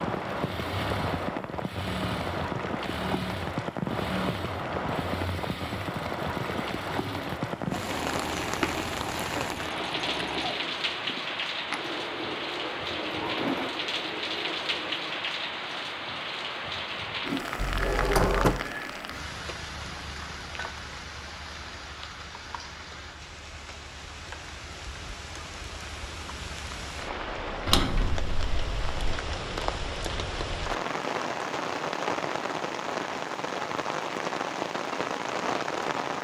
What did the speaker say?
(no speech)